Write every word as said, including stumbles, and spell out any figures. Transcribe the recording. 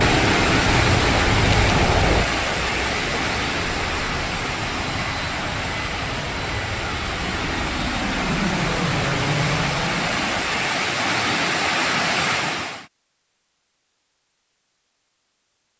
(no speech)